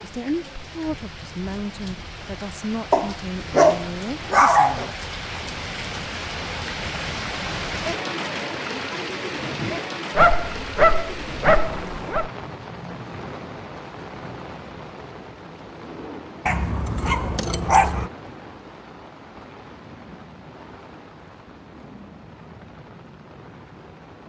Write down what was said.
Is there any part of this mountain that does not contain any water?